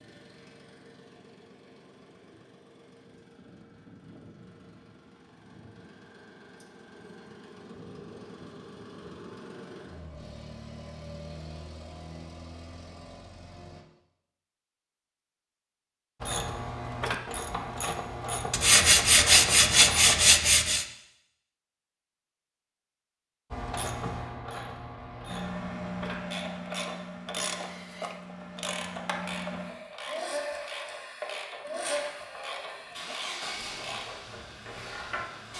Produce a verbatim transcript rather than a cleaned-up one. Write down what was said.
(no speech)